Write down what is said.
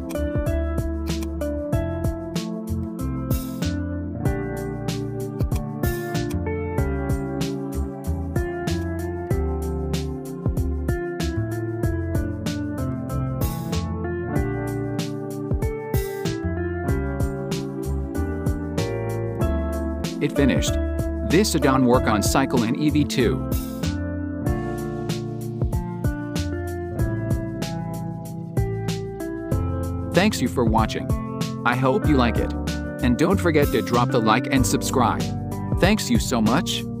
It finished. This add-on work on cycle in EV2. Thanks you for watching. I hope you like it. And don't forget to drop the like and subscribe. Thanks you so much.